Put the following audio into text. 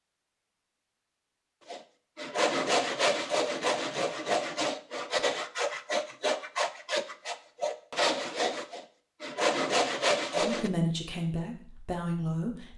The manager came back, bowing low